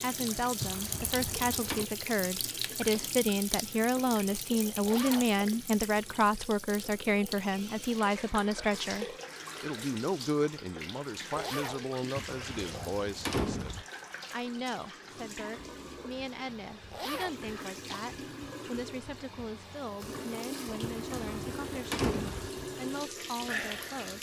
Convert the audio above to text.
As in Belgium, the first casualties occurred, it is fitting that here alone is seen a wounded man and the Red Cross workers are caring for him as he lies upon a stretcher. It'll do no good, and your mother's quite miserable enough as it is, boys, he said. I know, said Bert. Me and Edna, we don't think like that. When this receptacle is filled, men, women, and children take off their shoes, and most all of their clothes.